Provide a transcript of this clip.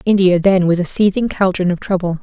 India then was a seething cauldron of trouble.